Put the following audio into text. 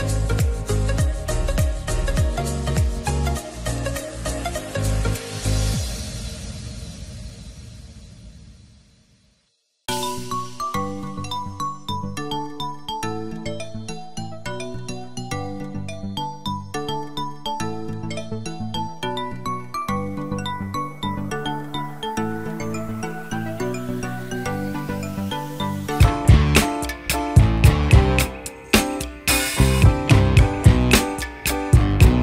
(no speech)